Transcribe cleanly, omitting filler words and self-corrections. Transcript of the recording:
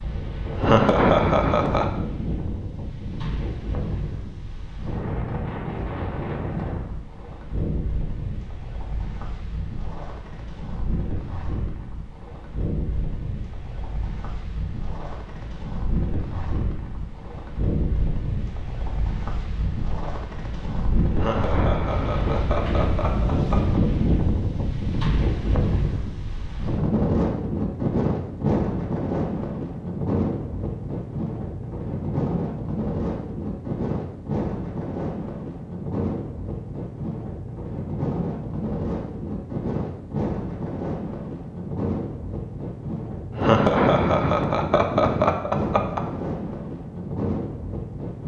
(no speech)